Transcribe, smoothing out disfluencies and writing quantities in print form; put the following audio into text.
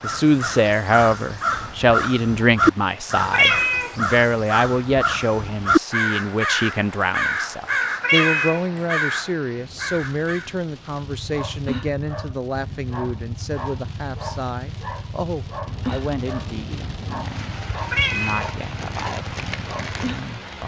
The soothsayer, however, shall eat and drink at my side, and verily I will yet show him a sea in which he can drown himself." They were growing rather serious, so Mary turned the conversation again into the laughing mood and said with a half-sigh, "Oh, I went indeed, and not yet have I obtained anything.